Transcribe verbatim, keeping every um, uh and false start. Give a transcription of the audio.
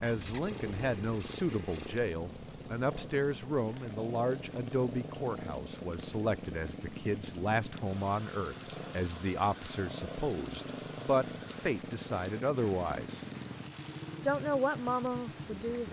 As Lincoln had no suitable jail, an upstairs room in the large adobe courthouse was selected as the kid's last home on Earth, as the officers supposed, but fate decided otherwise. Don't know what Mama would do